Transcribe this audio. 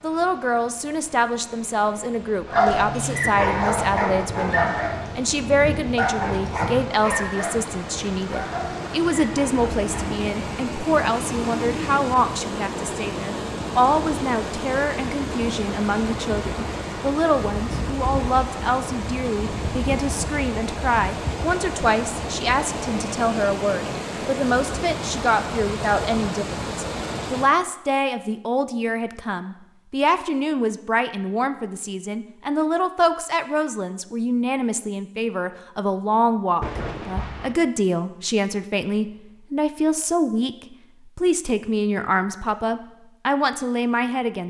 The little girls soon established themselves in a group on the opposite side of Miss Adelaide's window, and she very good-naturedly gave Elsie the assistance she needed. It was a dismal place to be in, and poor Elsie wondered how long she would have to stay there. All was now terror and confusion among the children. The little ones, who all loved Elsie dearly, began to scream and cry. Once or twice she asked him to tell her a word, but the most of it she got through without any difficulty. The last day of the old year had come. The afternoon was bright and warm for the season, and the little folks at Roselands were unanimously in favor of a long walk. A good deal, she answered faintly, and I feel so weak. Please take me in your arms, Papa. I want to lay my head against